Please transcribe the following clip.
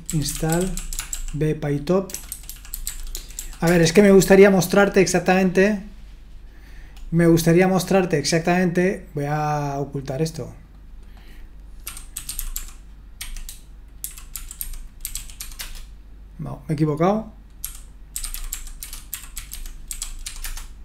install bpytop. A ver, es que me gustaría mostrarte exactamente. Voy a ocultar esto. No, me he equivocado.